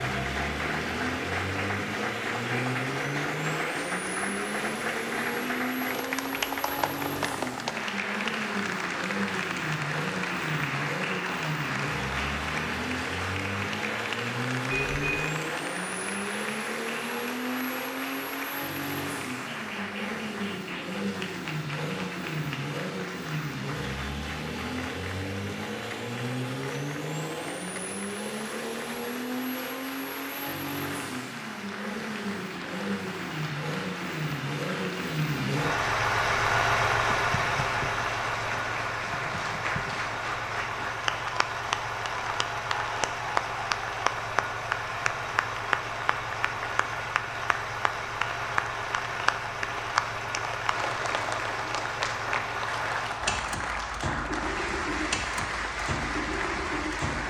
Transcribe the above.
(no speech)